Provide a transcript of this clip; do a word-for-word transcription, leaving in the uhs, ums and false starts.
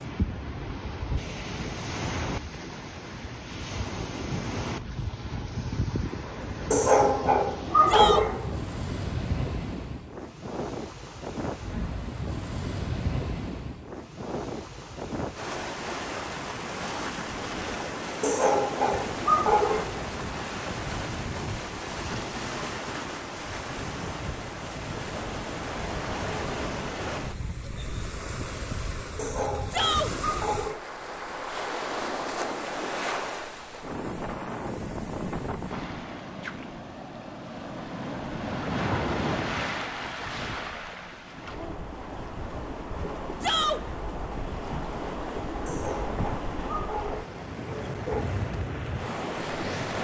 (no speech)